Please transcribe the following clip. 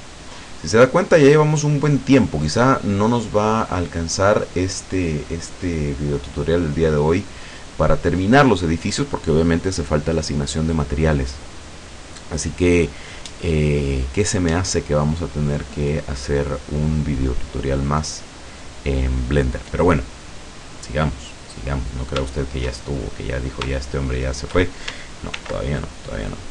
Si se da cuenta, ya llevamos un buen tiempo. Quizá no nos va a alcanzar este video tutorial del día de hoy para terminar los edificios, porque obviamente hace falta la asignación de materiales. Así que ¿qué se me hace? Que vamos a tener que hacer un video tutorial más en Blender. Pero bueno, sigamos. No crea usted que ya estuvo, que ya dijo, ya este hombre ya se fue. No, todavía no.